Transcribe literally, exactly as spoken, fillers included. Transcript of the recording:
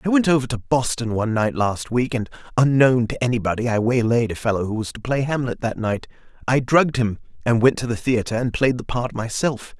I went over to Boston one night last week, and, unknown to anybody, I waylaid a fellow who was to play Hamlet that night. I drugged him and went to the theatre and played the part myself.